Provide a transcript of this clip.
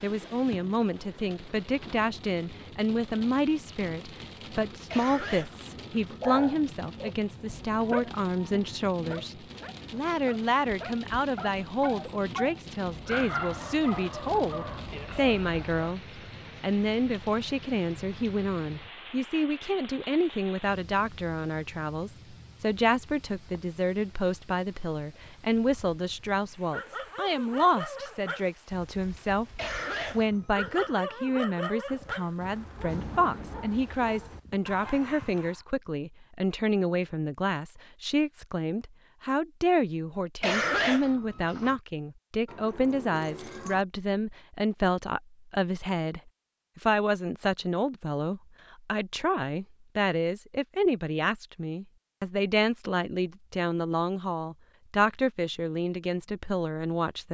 There was only a moment to think, but Dick dashed in, and with a mighty spirit but small fists he flung himself against the stalwart arms and shoulders. "Ladder, ladder, come out of thy hold, or Drakestail's days will soon be told. Say, my girl," and then before she could answer he went on, "you see we can't do anything without a doctor on our travels." So Jasper took the deserted post by the pillar, and whistled a Strauss waltz. "I am lost," said Drakestail to himself, when by good luck he remembers his comrade friend Fox, and he cries, and dropping her fingers quickly, and turning away from the glass, she exclaimed, "How dare you, Hortense, come in without knocking?" Dick opened his eyes, rubbed them, and felt of his head. "If I wasn't such an old fellow, I'd try, that is, if anybody asked me." As they danced lightly down the long hall, Dr. Fisher leaned against a pillar and watched them.